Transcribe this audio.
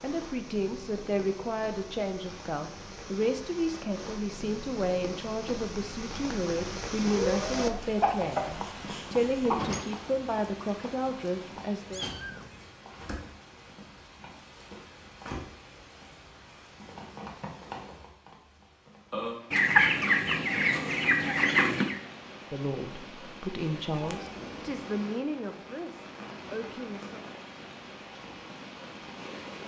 Under pretense that they required a change of scalp, the rest of his cattle he sent away in charge of a Basuto herd who knew nothing of their plan, telling him to keep them by the Crocodile Drift as they the Lord, put in Charles. What is the meaning of this, O King Solomon?